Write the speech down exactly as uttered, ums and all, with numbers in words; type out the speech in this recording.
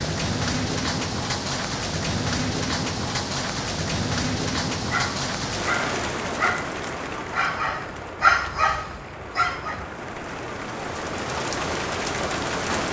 (no speech)